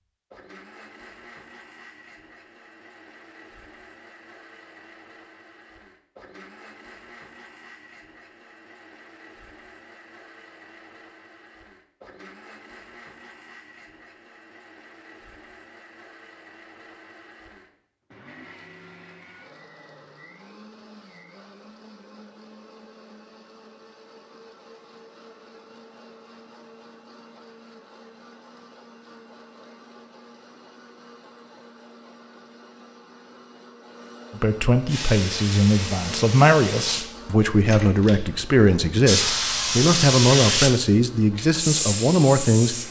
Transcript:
About 20 paces in advance of Marius, of which we have no direct experience exists, we must have among our premises the existence of one or more things